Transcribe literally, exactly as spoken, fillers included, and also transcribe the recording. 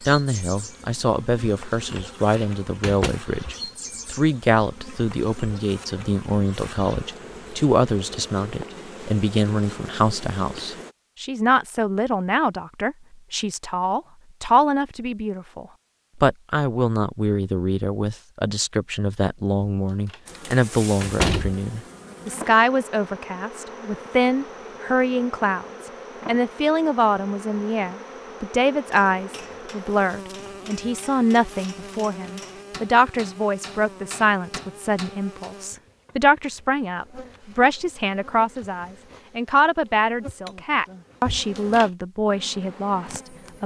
Down the hill, I saw a bevy of hearses ride under the railway bridge. Three galloped through the open gates of the Oriental College. Two others dismounted and began running from house to house. She's not so little now, Doctor. She's tall, tall enough to be beautiful. But I will not weary the reader with a description of that long morning and of the longer afternoon. The sky was overcast, with thin, hurrying clouds, and the feeling of autumn was in the air. But David's eyes were blurred, and he saw nothing before him. The doctor's voice broke the silence with sudden impulse. The doctor sprang up, brushed his hand across his eyes, and caught up a battered silk hat. How she loved the boy she had lost.